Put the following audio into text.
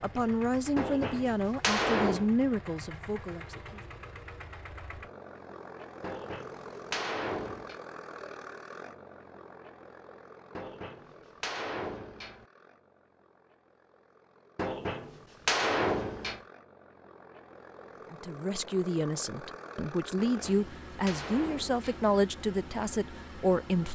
Upon rising from the piano after these miracles of vocal execution, to rescue the innocent, which leads you, as you yourself acknowledge, to the tacit or